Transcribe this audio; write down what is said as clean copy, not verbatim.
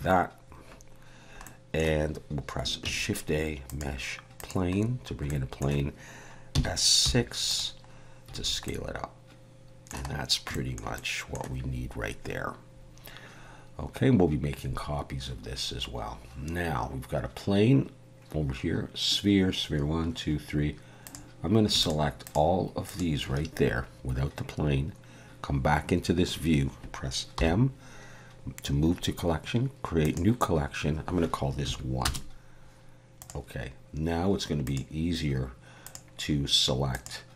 that. And we'll press Shift-A, mesh plane to bring in a plane, S6 to scale it up. And that's pretty much what we need right there. Okay, we'll be making copies of this as well. Now, we've got a plane over here, sphere 1, 2, 3. I'm going to select all of these right there without the plane. Come back into this view, press M to move to collection, create new collection. I'm going to call this 1. Okay, now it's going to be easier to select